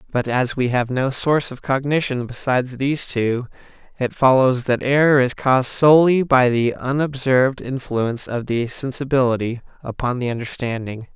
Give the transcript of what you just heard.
But as we have no source of cognition besides these two, it follows that error is caused solely by the unobserved influence of the sensibility upon the understanding.